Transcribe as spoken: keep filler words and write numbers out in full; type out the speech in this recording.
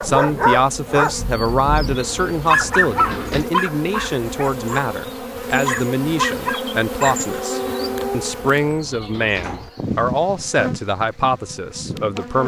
Some theosophists have arrived at a certain hostility and indignation towards matter, as the Menetian and Plotinus and springs of man are all set to the hypothesis of the permanent